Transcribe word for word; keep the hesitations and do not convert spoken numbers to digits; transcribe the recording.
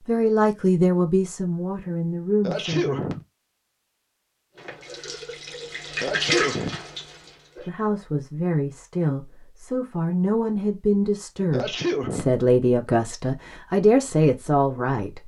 Very likely there will be some water in the room. Achoo! Achoo! The house was very still. So far no one had been disturbed, Achoo! Said Lady Augusta. I dare say it's all right.